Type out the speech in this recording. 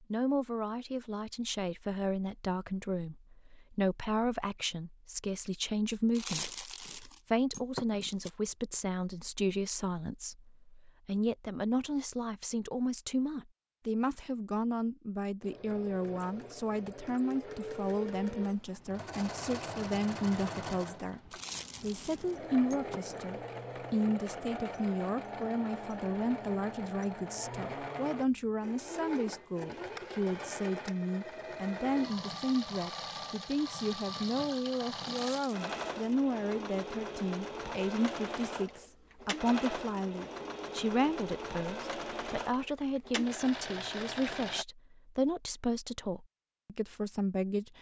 No more variety of light and shade for her in that darkened room. No power of action, scarcely change of movement. Faint alternations of whispered sound and studious silence. And yet that monotonous life seemed almost too much. They must have gone on by the earlier one, so I determined to follow them to Manchester and search for them in the hotels there. They settled in Rochester, in the state of New York, where my father ran a large dry goods store. "Why don't you run a Sunday school?" he would say to me, and then in the same breath, "He thinks you have no will of your own." January 13, 1856, upon the fly-leaf. She rambled at first, but after they had given her some tea she was refreshed, though not disposed to talk. "Ticket for some baggage